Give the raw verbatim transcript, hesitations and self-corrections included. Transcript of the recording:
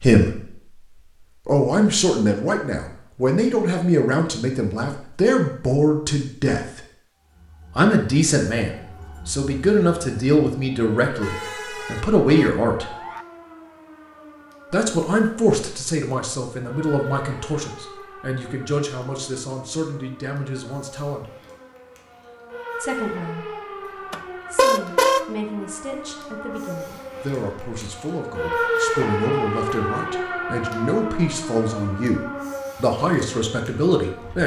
Him. Oh, I'm sorting them right now. When they don't have me around to make them laugh, they're bored to death. I'm a decent man, so be good enough to deal with me directly and put away your art. That's what I'm forced to say to myself in the middle of my contortions, and you can judge how much this uncertainty damages one's talent. Second round. Scene, making a stitch at the beginning. There are purses full of gold, spilling over left and right, and no piece falls on you. The highest respectability,